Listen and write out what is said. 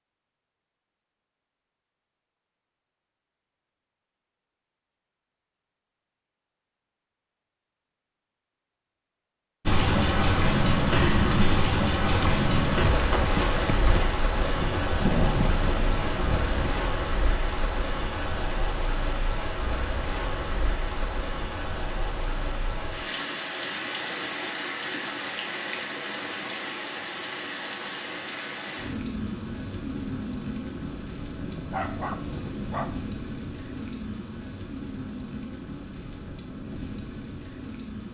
(no speech)